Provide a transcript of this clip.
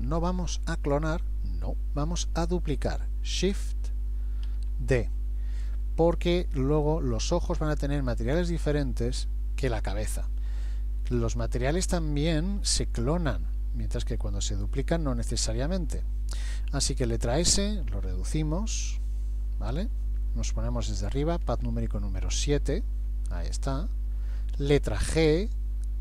no vamos a clonar, no, vamos a duplicar. Shift D, porque luego los ojos van a tener materiales diferentes que la cabeza. Los materiales también se clonan, mientras que cuando se duplican no necesariamente. Así que letra S lo reducimos, ¿vale? Nos ponemos desde arriba, pad numérico número 7, ahí está. Letra G,